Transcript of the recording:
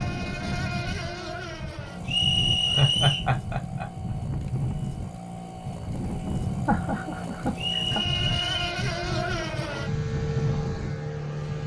(no speech)